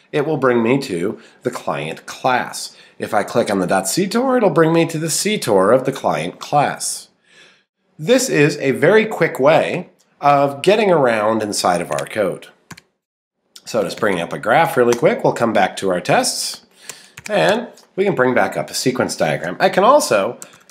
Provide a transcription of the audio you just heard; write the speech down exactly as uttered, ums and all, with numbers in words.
it will bring me to the client class. If I click on the .ctor, it'll bring me to the ctor of the client class. This is a very quick way of getting around inside of our code. So just bringing up a graph really quick, we'll come back to our tests, and we can bring back up a sequence diagram. I can also